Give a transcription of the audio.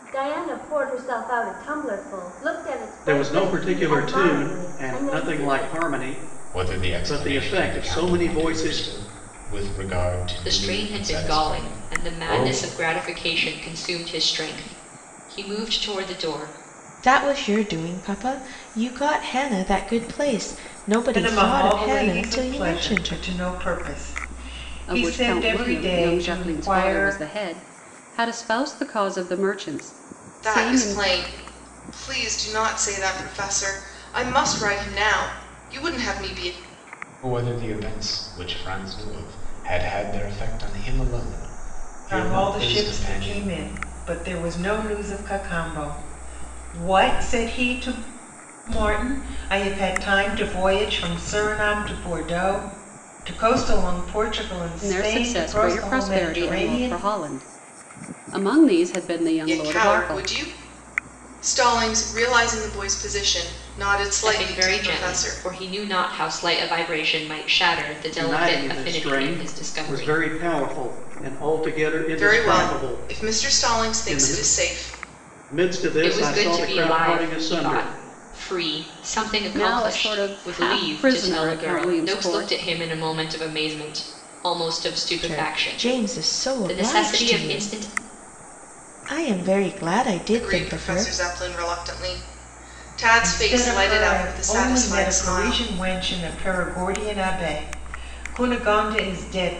Diana poured herself out a tumblerful, looked at its... There was no particular tune, and nothing like harmony, but the effect of so many voices with regard to... The strain had been galling, and the madness of gratification consumed his strength. He moved toward the door. That was your doing, Papa. You got Hannah that good place. Nobody thought of Hannah till you mentioned her. To no purpose. He sent every day to inquire... was the head, had espoused the cause of the merchants. That is plain. Please do not say that, Professor. I must write him now. You wouldn't have me be... Or whether the events which Franz knew of had had their effect on him alone. On all the ships that came in, but there was no news of Cacambo. What, said he to Martin, I have had time to voyage from Suriname to Bordeaux, to coast along Portugal and Spain, their success, greater prosperity, and for Holland. Among these had been the young Lord of Arkell. Would you? Stallings, realizing the boy's position, nodded slightly to the Professor. For he knew not how slight a vibration might shatter the delicate affinity in his discovery. Was very powerful and altogether indescribable. Very well. If Mr. Stallings thinks it is safe. Midst of this, it was good to be alive, he thought. Free, something accomplished, sort of with leave to tell a girl. Noakes looked at him in a moment of amazement, almost of stupefaction. James is so the necessity of instant... I am very glad I did think of her. Professor Zeppelin reluctantly. Tad's face lighted up with a satisfied smile. Only met a Parisian wench and a Perigordian abbé. Cunegonde is dead.